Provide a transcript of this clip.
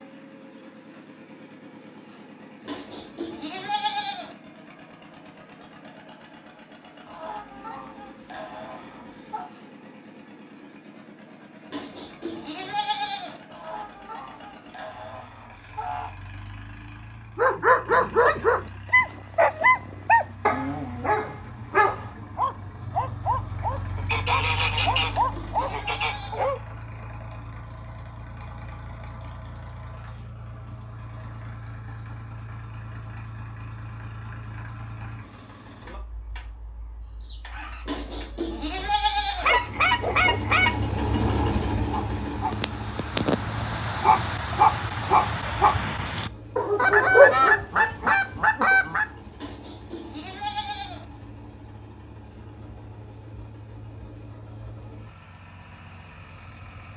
(no speech)